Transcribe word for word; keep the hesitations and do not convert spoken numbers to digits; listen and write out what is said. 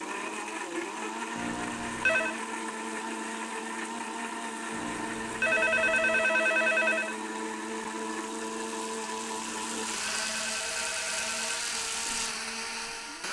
(no speech)